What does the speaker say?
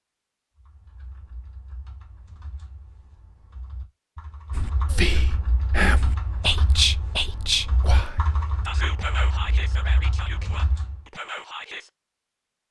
VMHY.